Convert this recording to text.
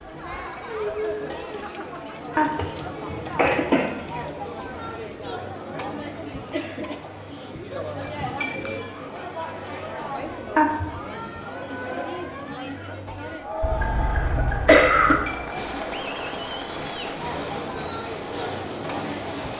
(no speech)